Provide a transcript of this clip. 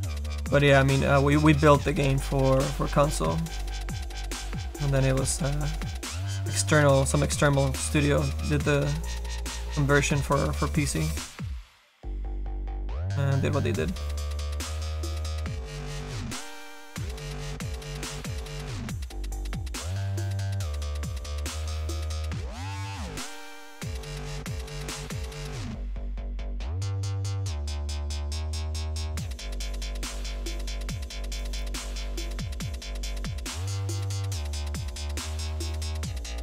But yeah, I mean, we built the game for console, and then it was some external studio did the conversion for PC and did what they did.